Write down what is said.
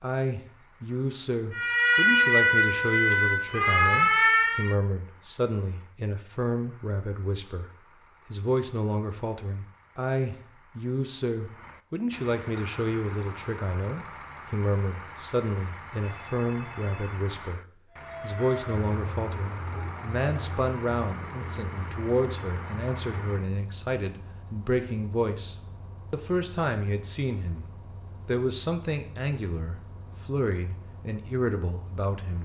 Wouldn't you like me to show you a little trick I know? He murmured, suddenly, in a firm, rapid whisper, his voice no longer faltering. Wouldn't you like me to show you a little trick I know? He murmured, suddenly, in a firm, rapid whisper, his voice no longer faltering. The man spun round instantly towards her and answered her in an excited, breaking voice. The first time he had seen him, there was something angular, flurried, and irritable about him.